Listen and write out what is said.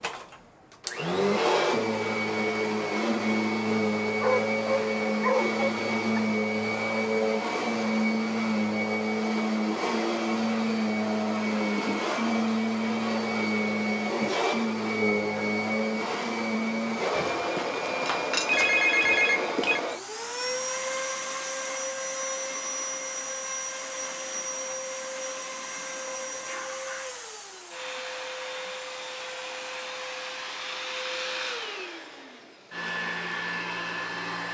(no speech)